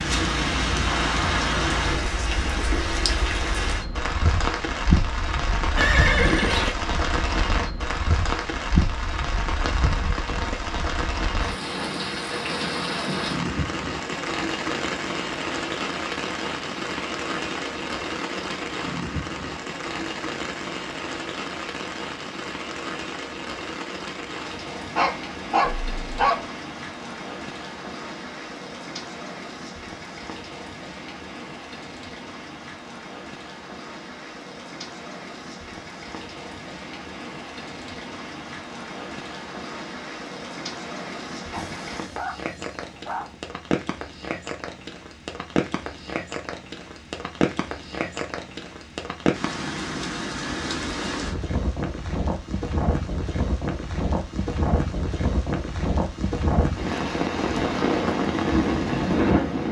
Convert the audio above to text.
(no speech)